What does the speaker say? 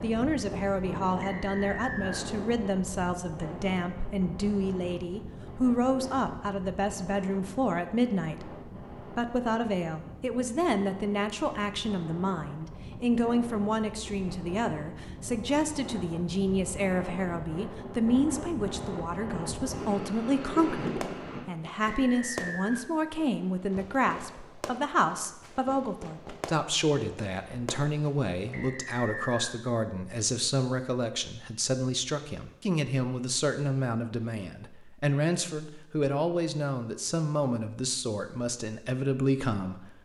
The owners of Harrowby Hall had done their utmost to rid themselves of the damp and dewy lady who rose up out of the best bedroom floor at midnight, but without avail. It was then that the natural action of the mind, in going from one extreme to the other, suggested to the ingenious heir of Harrowby the means by which the water ghost was ultimately conquered, and happiness once more came within the grasp of the house of Oglethorpe. Stopped short at that, and turning away, looked out across the garden as if some recollection had suddenly struck him, looking at him with a certain amount of demand. And Ransford, who had always known that some moment of this sort must inevitably come,